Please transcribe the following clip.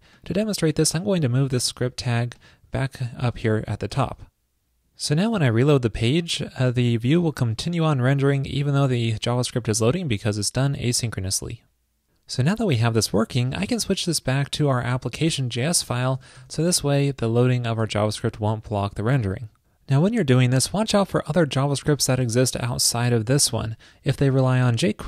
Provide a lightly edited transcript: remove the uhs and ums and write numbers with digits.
To demonstrate this, I'm going to move this script tag back up here at the top. So now when I reload the page, the view will continue on rendering even though the JavaScript is loading because it's done asynchronously. So now that we have this working, I can switch this back to our application.js file, so this way the loading of our JavaScript won't block the rendering. Now when you're doing this, watch out for other JavaScripts that exist outside of this one. If they rely on jQuery,